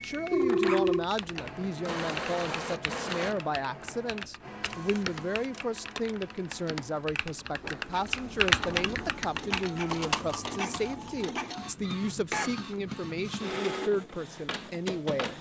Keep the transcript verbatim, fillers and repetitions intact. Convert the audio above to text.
Surely you do not imagine that these young men fall into such a snare by accident, when the very first thing that concerns every prospective passenger is the name of the captain to whom he entrusts his safety. It's the use of seeking information from a third person in any way.